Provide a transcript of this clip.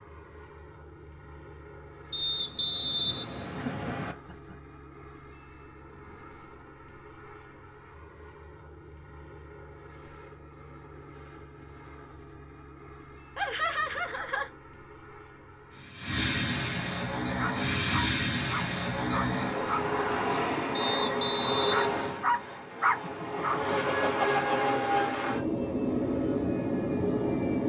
(no speech)